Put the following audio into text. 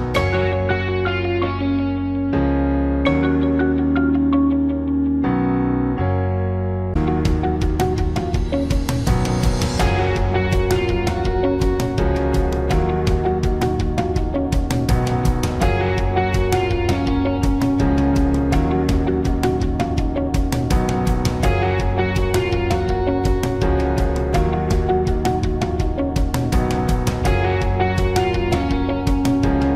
(no speech)